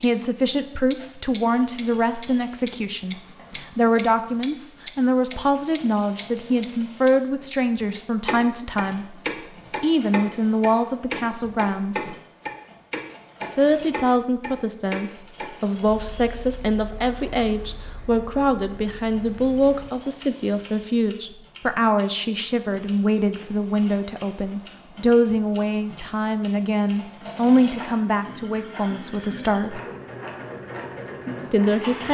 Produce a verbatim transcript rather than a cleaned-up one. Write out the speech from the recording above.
He had sufficient proof to warrant his arrest and execution. There were documents, and there was positive knowledge that he had conferred with strangers from time to time, even within the walls of the castle grounds. Thirty thousand Protestants, of both sexes and of every age, were crowded behind the bulwarks of the City of Refuge. For hours she shivered and waited for the window to open, dozing away time and again, only to come back to wakefulness with a start. Under his